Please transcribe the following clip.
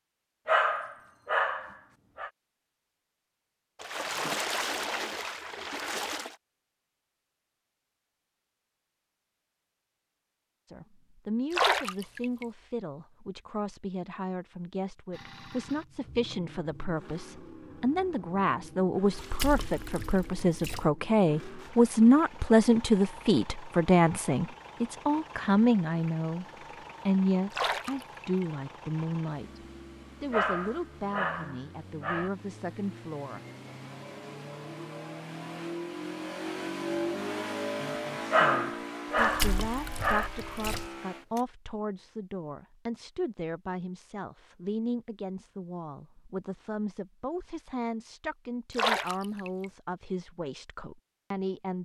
The music of the single fiddle, which Crosby had hired from Guestwick, was not sufficient for the purpose, and then the grass, though it was perfect for purposes of croquet, was not pleasant to the feet for dancing. It's all coming, I know, and yet I do like the moonlight. There was a little balcony at the rear of the second floor. After that, Dr. Crofts got off towards the door and stood there by himself, leaning against the wall, with the thumbs of both his hands stuck into the armholes of his waistcoat. Annie and